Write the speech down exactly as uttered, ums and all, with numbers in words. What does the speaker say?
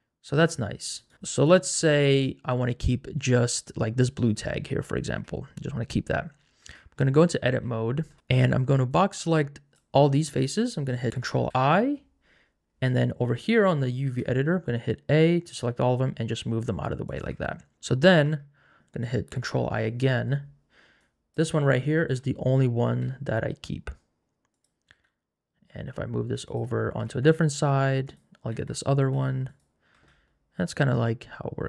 So that's nice. So let's say I want to keep just like this blue tag here, for example. I just want to keep that. I'm going to go into edit mode and I'm going to box select all these faces. I'm going to hit Control I, and then over here on the U V editor, I'm going to hit A to select all of them and just move them out of the way like that. So then I'm going to hit Control I again. This one right here is the only one that I keep. And if I move this over onto a different side, I'll get this other one. That's kind of like how it works.